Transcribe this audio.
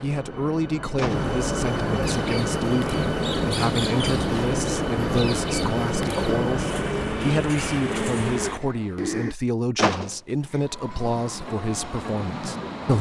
He had early declared his sentiments against Luther, and having entered the lists in those scholastic quarrels, he had received from his courtiers and theologians infinite applause for his performance.